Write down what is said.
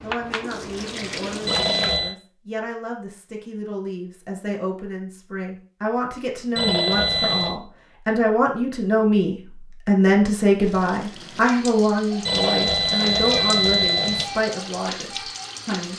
Though I may not leave in order with the others, yet I love the sticky little leaves as they open in spring. I want to get to know you once for all, and I want you to know me, and then to say goodbye. I have a longing for life, and I go on living in spite of logic. Honey,